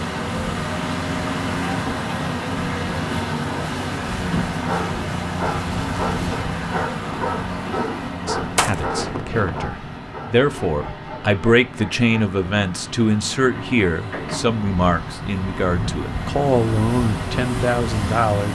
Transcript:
Habits, character. Therefore, I break the chain of events to insert here some remarks in regard to it. Call loan $10,000